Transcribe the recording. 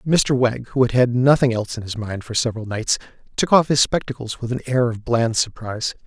Mr. Wegg, who had had nothing else in his mind for several nights, took off his spectacles with an air of bland surprise.